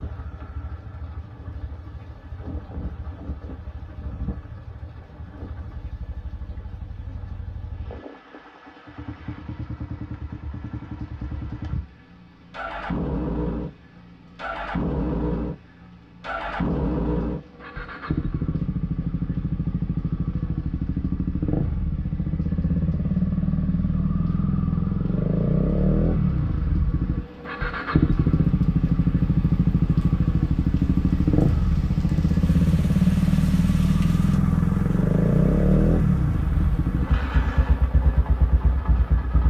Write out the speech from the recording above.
(no speech)